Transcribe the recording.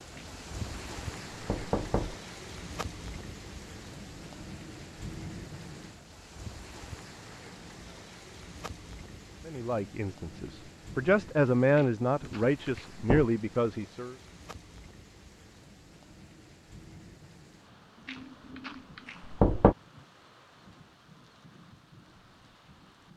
Many like instances. For just as a man is not righteous merely because he serves.